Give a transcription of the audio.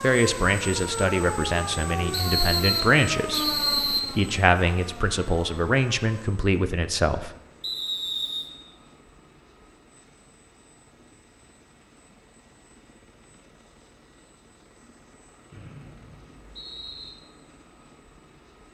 Various branches of study represent so many independent branches, each having its principles of arrangement complete within itself.